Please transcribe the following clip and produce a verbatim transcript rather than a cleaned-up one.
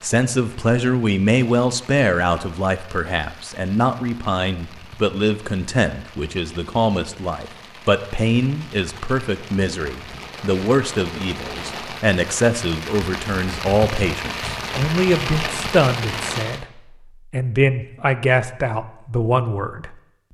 Sense of pleasure we may well spare out of life perhaps, and not repine, but live content, which is the calmest life. But pain is perfect misery, the worst of evils, and excessive overturns all patience. Only a bit stunned, it said, and then I gasped out the one word.